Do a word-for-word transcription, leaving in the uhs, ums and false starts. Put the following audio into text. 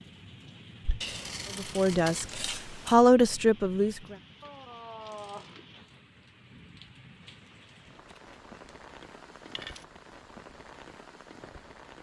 Before dusk, hollowed a strip of loose ground. Oh.